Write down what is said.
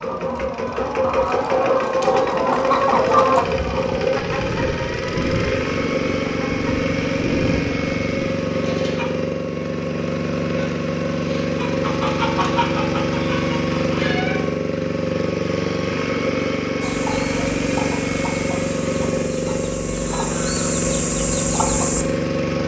(no speech)